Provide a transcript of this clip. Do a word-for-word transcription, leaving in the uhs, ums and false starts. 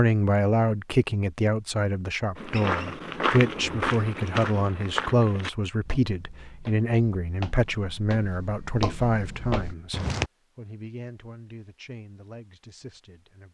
Morning by a loud kicking at the outside of the shop door, which, before he could huddle on his clothes, was repeated in an angry and impetuous manner about twenty-five times. When he began to undo the chain, the legs desisted, and a